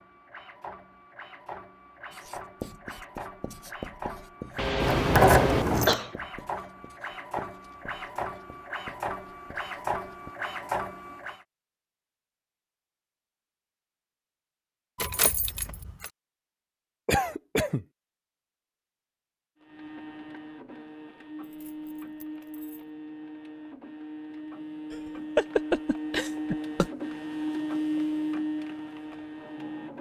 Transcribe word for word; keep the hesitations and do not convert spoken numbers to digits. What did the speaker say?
(no speech)